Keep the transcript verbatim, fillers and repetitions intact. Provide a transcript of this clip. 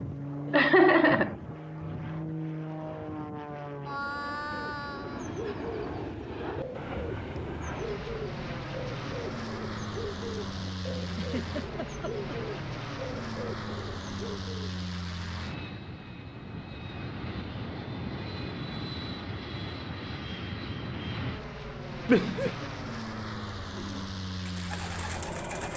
Wow.